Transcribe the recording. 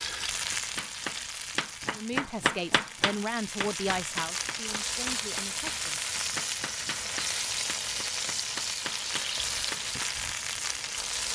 Removed her skates, then ran toward the ice house, feeling strangely unaccustomed.